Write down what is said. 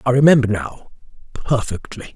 I remember now, perfectly.